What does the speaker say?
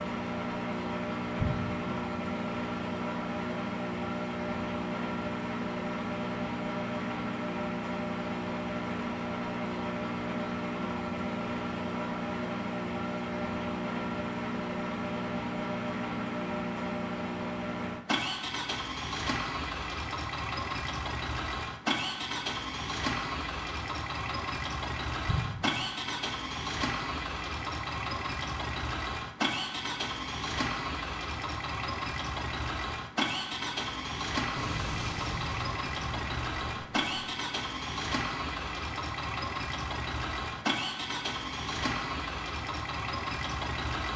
(no speech)